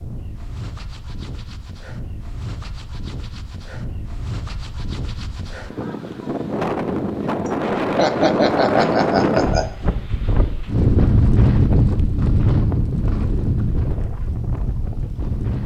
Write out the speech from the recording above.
(no speech)